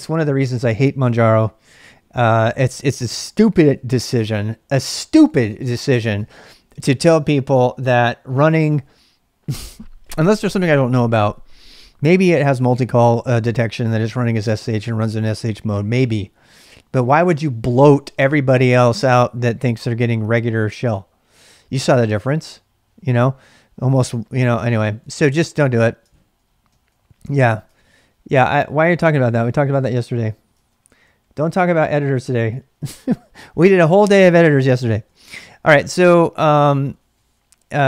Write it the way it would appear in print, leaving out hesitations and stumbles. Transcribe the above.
It's one of the reasons I hate Mounjaro. It's a stupid decision to tell people that running, unless there's something I don't know about, maybe it has multi-call detection that is running as SH and runs in SH mode, maybe. But why would you bloat everybody else out that thinks they're getting regular shell? You saw the difference, you know, almost, you know, anyway. So just don't do it. Yeah. Yeah, why are you talking about that? We talked about that yesterday. Don't talk about editors today. We did a whole day of editors yesterday. All right, so